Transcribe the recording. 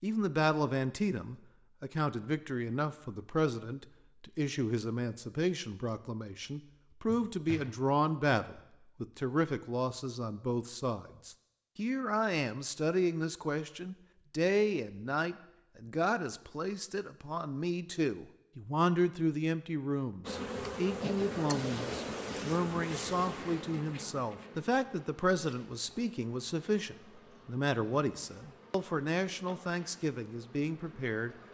Even the Battle of Antietam accounted victory enough for the President to issue his Emancipation Proclamation, proved to be a drawn battle with terrific losses on both sides. Here I am studying this question day and night, and God has placed it upon me too. He wandered through the empty rooms, aching with loneliness, murmuring softly to himself. The fact that the President was speaking was sufficient, no matter what he said. For national Thanksgiving is being prepared